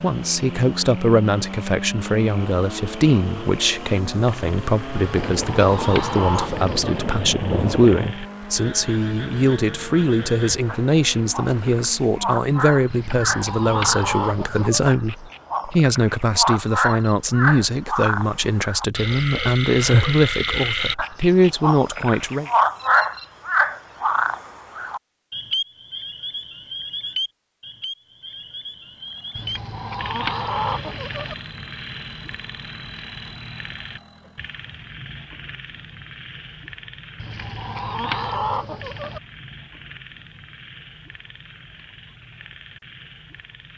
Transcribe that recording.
Once he coaxed up a romantic affection for a young girl of 15, which came to nothing, probably because the girl felt the want of absolute passion in his wooing. Since he yielded freely to his inclinations, the men he has sought are invariably persons of a lower social rank than his own. He has no capacity for the fine arts and music, though much interested in them, and is a prolific author. Periods were not quite regular.